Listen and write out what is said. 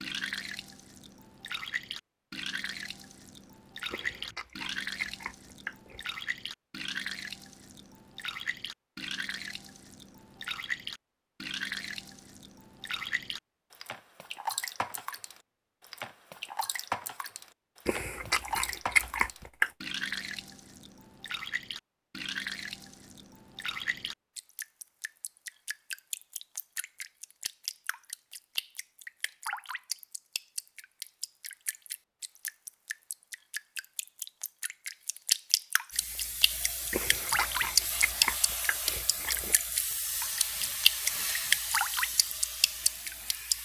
(no speech)